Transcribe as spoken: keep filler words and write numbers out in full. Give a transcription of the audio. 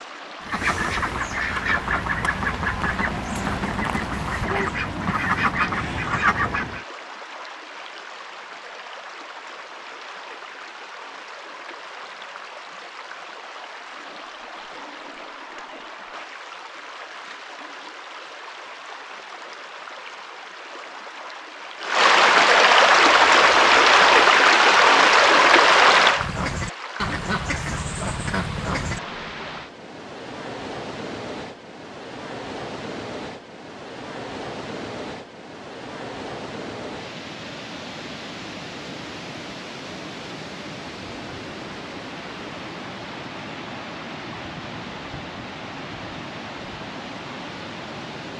(no speech)